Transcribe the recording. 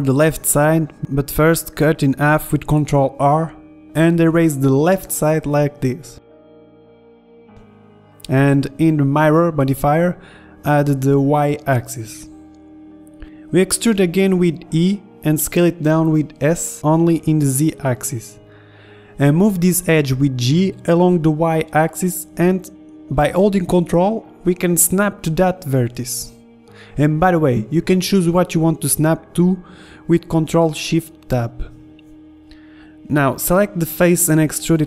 the left side, but first cut in half with Ctrl R and erase the left side like this. And in the mirror modifier, add the Y-axis. We extrude again with E and scale it down with S only in the Z-axis. And move this edge with G along the Y-axis, and by holding Ctrl we can snap to that vertex. And by the way, you can choose what you want to snap to with Ctrl Shift Tab. Now select the face and extrude